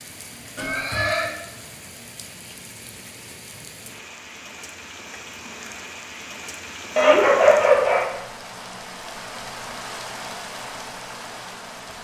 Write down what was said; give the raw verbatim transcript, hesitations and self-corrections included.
(no speech)